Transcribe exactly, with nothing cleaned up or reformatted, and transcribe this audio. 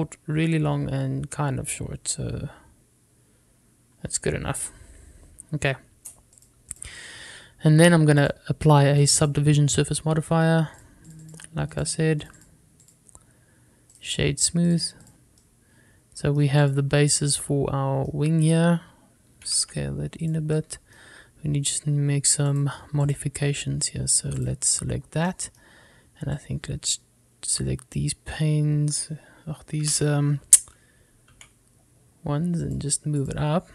really long and kind of short, so that's good enough. Okay. And then I'm gonna apply a subdivision surface modifier, like I said, shade smooth. So we have the bases for our wing here. Scale that in a bit. We need just to make some modifications here. So let's select that, and I think let's select these panes, oh, these um, ones, and just move it up.